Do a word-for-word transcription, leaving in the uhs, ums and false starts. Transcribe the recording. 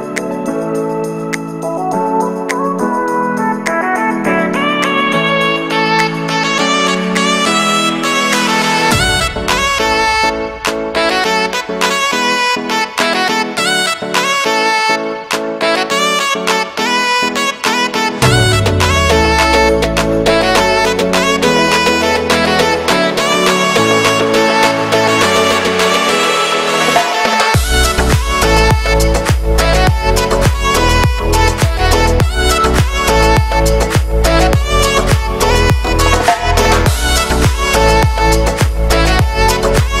(no speech)